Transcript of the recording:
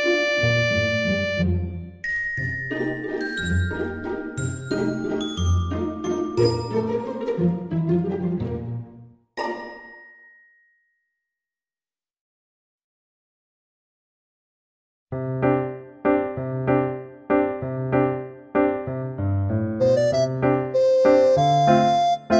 (no speech)